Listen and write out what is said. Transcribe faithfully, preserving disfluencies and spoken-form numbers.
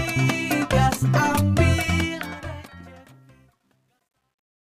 (no speech)